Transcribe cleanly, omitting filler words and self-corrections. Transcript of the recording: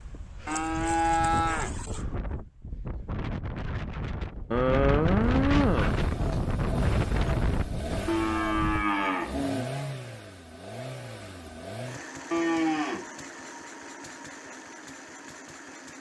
(no speech)